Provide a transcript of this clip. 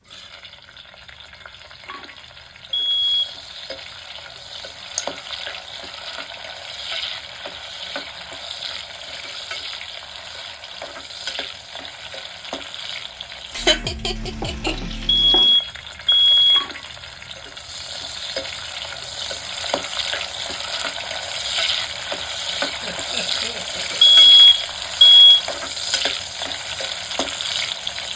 (no speech)